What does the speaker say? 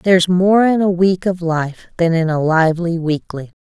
There's more in a week of life than in a lively weekly.